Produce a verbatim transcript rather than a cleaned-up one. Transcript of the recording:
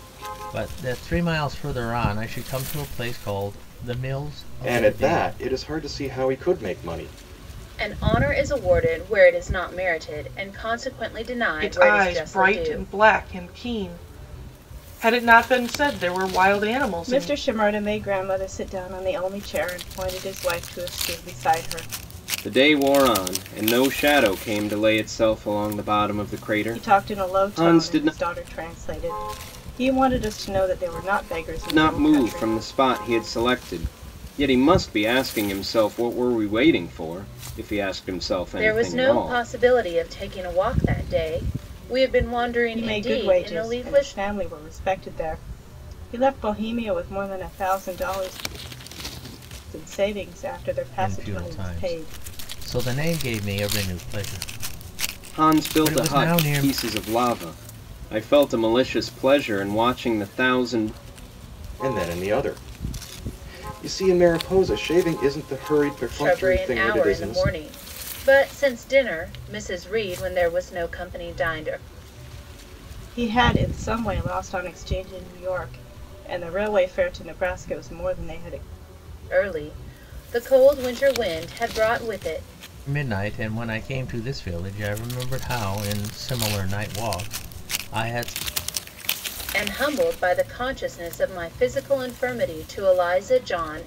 but that three miles further on I should come to a place called the Mills of And at that, it is hard to see how he could make money. An honor is awarded where it is not merited, and consequently denied its where it is justly due. Its eyes bright and black and keen. Had it not been said there were wild animals in Mister Shimerda made grandmother sit down on the elmy chair and pointed his wife to a stool beside her. The day wore on, and no shadow came to lay itself along the bottom of the crater. He talked in a low tone, Hans did and his daughter translated. He wanted us to know that they were not beggars in not move country. From the spot he had selected. Yet he must be asking himself what were we waiting for, if he asked himself anything at all. There was no possibility of taking a walk that day. We had been wandering he made indeed good wages, in a leafless... and his family were respected there. He left Bohemia with more than a thousand dollars in savings after their passage money was paid. So the name gave me a renewed pleasure. Hans built a hut of pieces of lava. I felt a malicious pleasure in watching the thousand... And then in the other. You see, in Mariposa, shaving isn't the hurried, perfunctory thing that it is in the morning. But since dinner, Missus Reed, when there was no company, dined her. He had in some way lost on exchange in New York, and the railway fare to Nebraska was more than they had. Early, the cold winter wind had brought with it midnight, and when I came to this village, I remembered how, in similar night walks, I had... And humbled by the consciousness of my physical infirmity to Eliza, John,